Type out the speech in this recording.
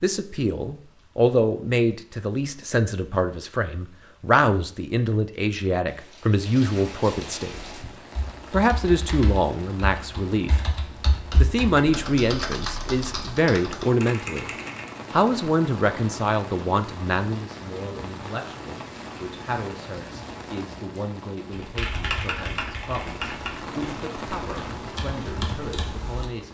This appeal, although made to the least sensitive part of his frame, roused the indolent Asiatic from his usual torpid state. Perhaps it is too long and lacks relief. The theme on each re-entrance is varied ornamentally. How is one to reconcile the want of manliness, moral and intellectual, which Hatto asserts is the one great limitation of Chopin's province, with the power, splendor and courage of the Polonaise?